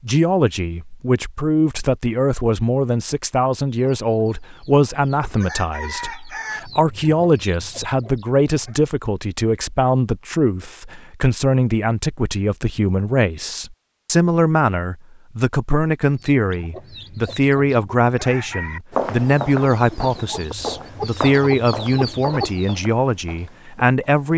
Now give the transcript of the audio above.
Geology, which proved that the Earth was more than 6,000 years old, was anathematized. Archaeologists had the greatest difficulty to expound the truth concerning the antiquity of the human race. Similar manner, the Copernican theory, the theory of gravitation, the nebular hypothesis, the theory of uniformity in geology, and every